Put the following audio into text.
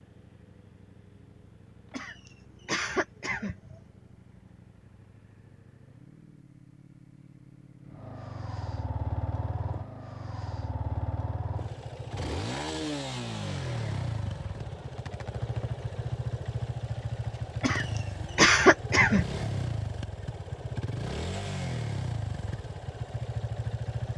(no speech)